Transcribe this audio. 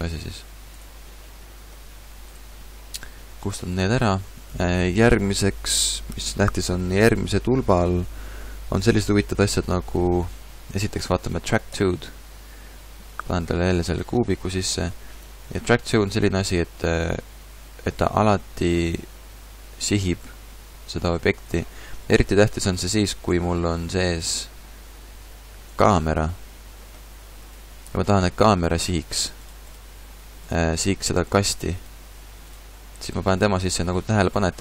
asi siis. Kustan need ära. Järgmiseks, mis tähtis on, järgmise tulba all on sellised huvitavad asjad nagu, esiteks vaatame track tune. Panen talle jälle selle kuubiku sisse. Ja track tune on selline asi, et ta alati sihib seda objekti. Eriti tähtis on see siis, kui mul on sees kaamera. Ja ma tahan, et kaamera sihiks seda kasti. Siis ma panen tema sisse, nagu tähele panete,